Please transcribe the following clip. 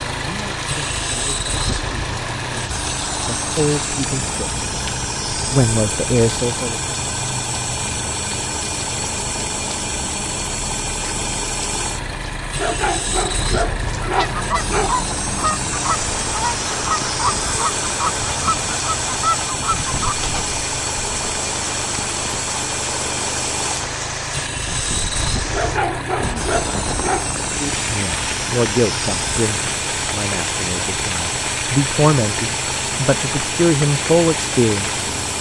All people sit. When was the air so full? Your guilt shall spring, my master knows it now. Be tormented, but to procure him full experience,